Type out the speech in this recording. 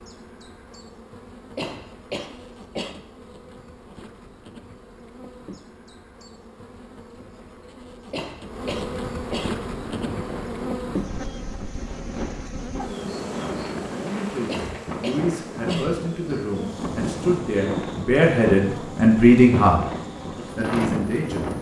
Louise had burst into the room and stood there, bareheaded and breathing hard. That he is in danger